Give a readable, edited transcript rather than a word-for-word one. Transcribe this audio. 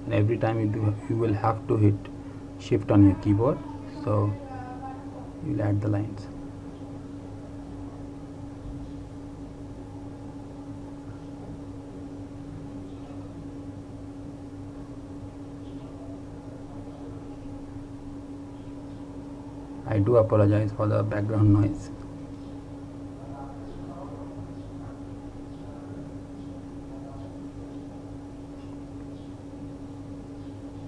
and every time you will have to hit shift on your keyboard, so you'll add the lines. I do apologize for the background noise.